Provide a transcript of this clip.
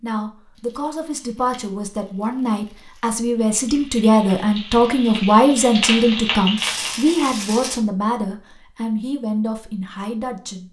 Now, the cause of his departure was that one night, as we were sitting together and talking of wives and children to come, we had words on the matter, and he went off in high dudgeon.